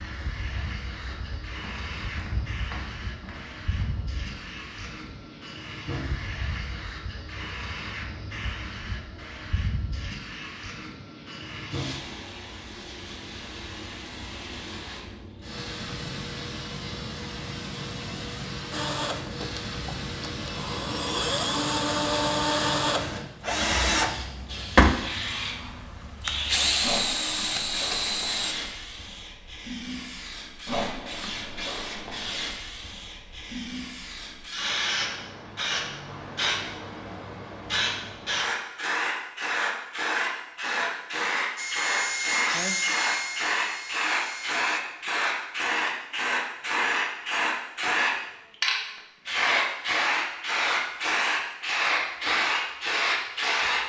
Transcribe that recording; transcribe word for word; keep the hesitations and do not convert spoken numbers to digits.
(no speech)